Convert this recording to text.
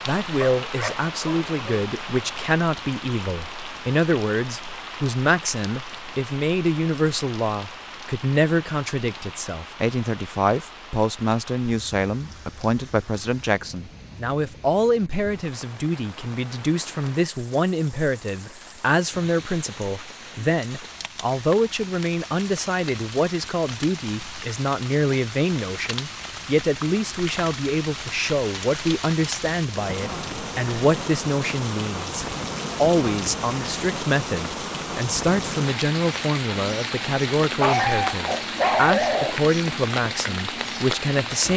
That will is absolutely good which cannot be evil. In other words, whose maxim, if made a universal law, could never contradict itself. 1835, Postmaster in New Salem, appointed by President Jackson. Now if all imperatives of duty can be deduced from this one imperative, as from their principle, then, although it should remain undecided what is called duty is not merely a vain notion, yet at least we shall be able to show what we understand by it, and what this notion means, always on the strict method, and start from the general formula of the categorical imperative. Act according to a maxim which can at the same